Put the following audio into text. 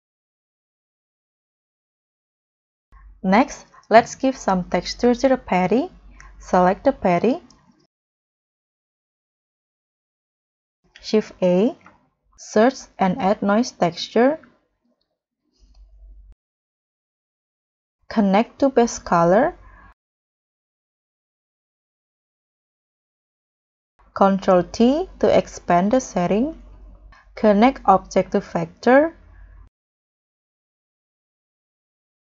Next, let's give some texture to the patty. Select the patty. Shift A, search and add noise texture. Connect to base color. Ctrl T to expand the setting. Connect object to vector.